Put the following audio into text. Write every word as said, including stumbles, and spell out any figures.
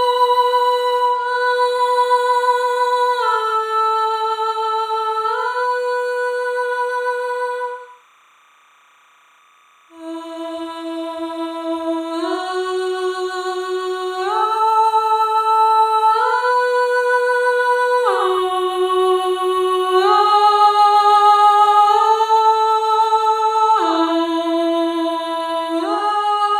(no speech)